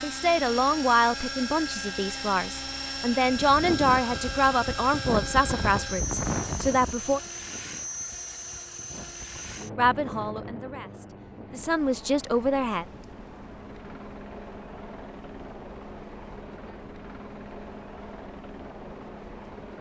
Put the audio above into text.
They stayed a long while picking bunches of these flowers, and then John and Dara had to grab up an armful of sassafras roots, so that before Rabbit Hollow and the rest, the sun was just over their heads.